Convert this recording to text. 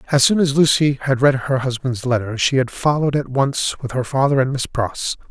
As soon as Lucy had read her husband's letter, she had followed at once with her father and Miss Pross.